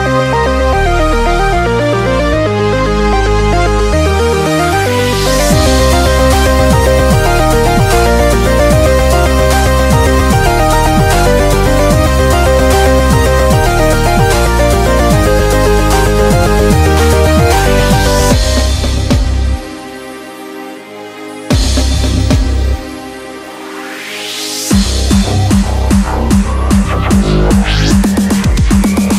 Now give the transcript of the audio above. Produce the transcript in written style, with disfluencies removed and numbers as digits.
(no speech)